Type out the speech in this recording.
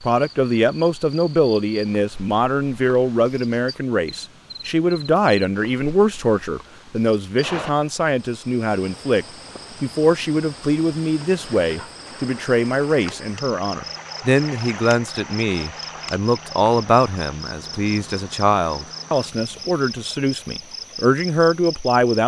product of the utmost of nobility in this modern, virile, rugged American race, she would have died under even worse torture than those vicious Han scientists knew how to inflict, before she would have pleaded with me this way to betray my race and her honor. Then he glanced at me and looked all about him as pleased as a child. Callousness ordered to seduce me, urging her to apply without